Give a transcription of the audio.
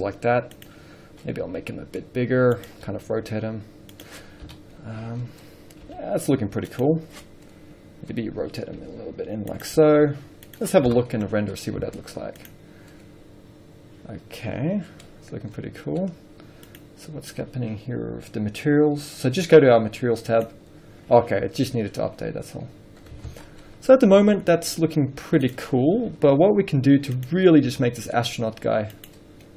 like that. Maybe I'll make him a bit bigger, kind of rotate him. That's looking pretty cool. Maybe rotate him a little bit in like so. Let's have a look in the render, see what that looks like. Okay, it's looking pretty cool. So what's happening here with the materials? So just go to our materials tab. Okay, it just needed to update, that's all. So at the moment, that's looking pretty cool. But what we can do to really just make this astronaut guy